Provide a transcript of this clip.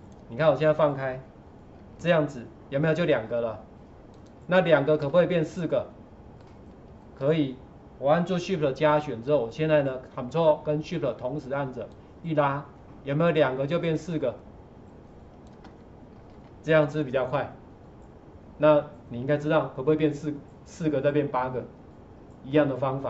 你看我现在放开，这样子有没有就2个了？那2个可不可以变4个？可以。我按住 Shift 加选之后，我现在呢 Ctrl 跟 Shift 同时按着，一拉，有没有2个就变4个？这样子比较快。那你应该知道可不可以变4个再变8个，一样的方法。